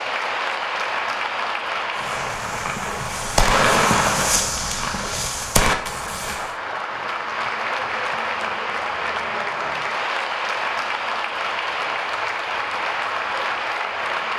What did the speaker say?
(no speech)